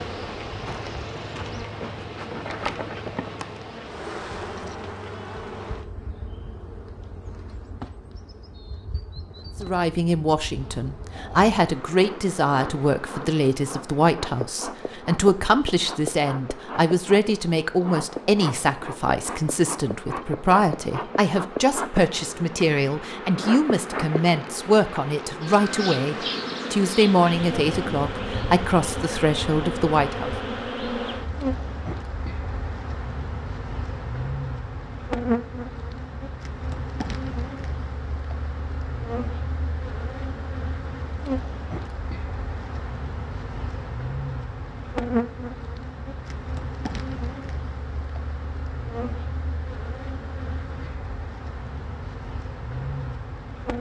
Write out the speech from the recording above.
Arriving in Washington, I had a great desire to work for the ladies of the White House, and to accomplish this end, I was ready to make almost any sacrifice consistent with propriety. I have just purchased material, and you must commence work on it right away. Tuesday morning at 8 o'clock, I crossed the threshold of the White House.